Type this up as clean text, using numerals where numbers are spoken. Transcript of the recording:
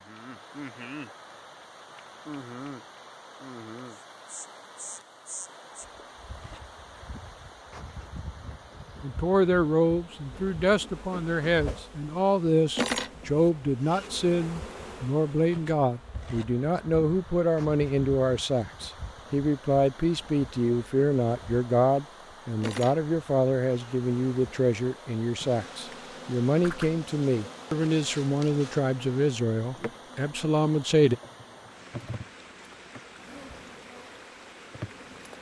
And tore their robes and threw dust upon their heads. In all this, Job did not sin nor blame God. We do not know who put our money into our sacks. He replied, peace be to you, fear not, your God and the God of your father has given you the treasure in your sacks. Your money came to me. The servant is from one of the tribes of Israel. Absalom would say to